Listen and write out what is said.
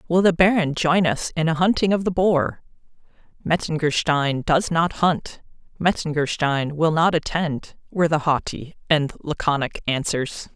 Will the Baron join us in a hunting of the boar? Metzengerstein does not hunt. Metzengerstein will not attend, were the haughty and laconic answers.